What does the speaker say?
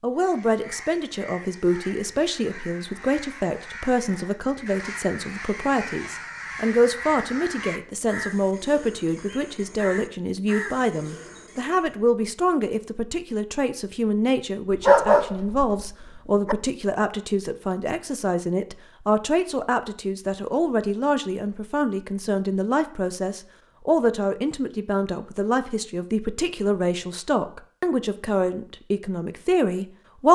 A well-bred expenditure of his booty especially appeals with great effect to persons of a cultivated sense of the proprieties, and goes far to mitigate the sense of moral turpitude with which his dereliction is viewed by them. The habit will be stronger if the particular traits of human nature which its action involves, or the particular aptitudes that find exercise in it, are traits or aptitudes that are already largely and profoundly concerned in the life process, or that are intimately bound up with the life history of the particular racial stock. The language of current economic theory,